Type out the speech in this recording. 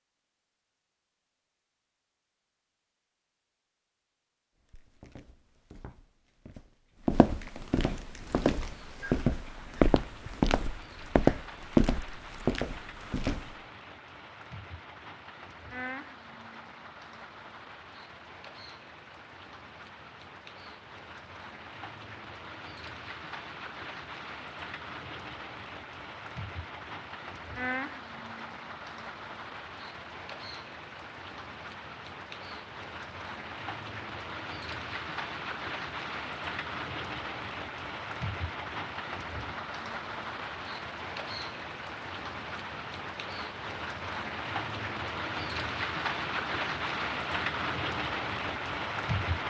(no speech)